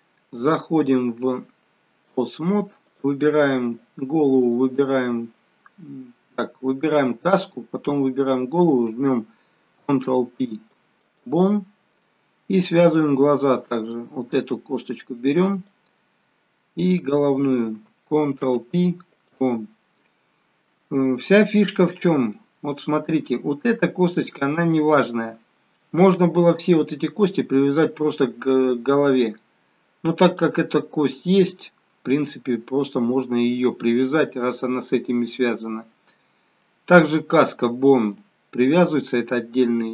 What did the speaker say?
Заходим в осмод, выбираем голову, выбираем каску, потом выбираем голову, жмем Ctrl-P, бом, и связываем глаза также. Вот эту косточку берем и головную, Ctrl-P, бом. Вся фишка в чем? Вот смотрите, вот эта косточка, она не важная. Можно было все вот эти кости привязать просто к голове. Но так как эта кость есть, в принципе, просто можно ее привязать, раз она с этими связана. Также каска, бон, привязывается, это отдельный